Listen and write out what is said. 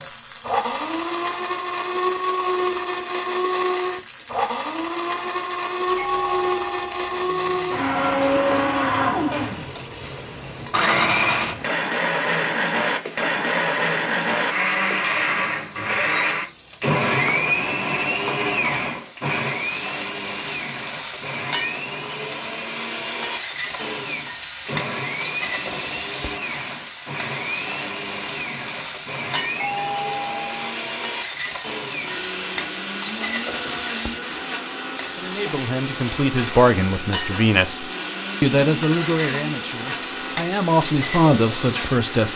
Him to complete his bargain with Mr. Venus. That as a literary amateur, I am awfully fond of such first death